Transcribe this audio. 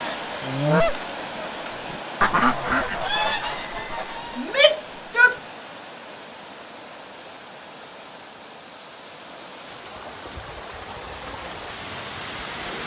(no speech)